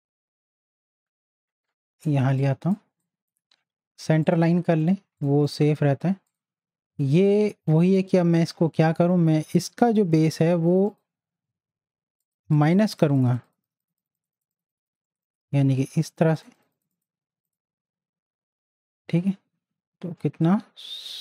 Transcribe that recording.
यहाँ ले आता हूँ, सेंटर लाइन कर लें, वो सेफ रहता है। ये वही है कि अब मैं इसको क्या करूँ, मैं इसका जो बेस है वो माइनस करूँगा, यानी कि इस तरह से, ठीक है। तो कितना